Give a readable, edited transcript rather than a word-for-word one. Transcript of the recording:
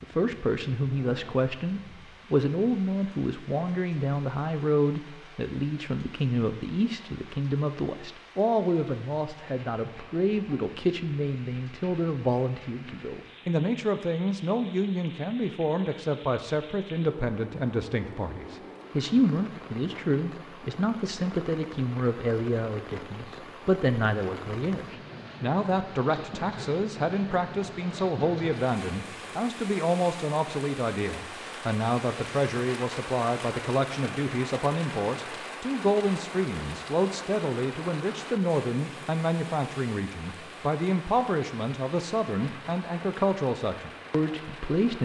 The first person whom he thus questioned was an old man who was wandering down the high road that leads from the kingdom of the east to the kingdom of the west. All would have been lost had not a brave little kitchen maid named Tilda volunteered to go. In the nature of things, no union can be formed except by separate, independent, and distinct parties. His humor, it is true, is not the sympathetic humor of Elia or Dickens, but then neither was Molière. Now that direct taxes had in practice been so wholly abandoned as to be almost an obsolete idea, and now that the treasury was supplied by the collection of duties upon imports, 2 golden streams flowed steadily to enrich the northern and manufacturing region by the impoverishment of the southern and agricultural section. Placed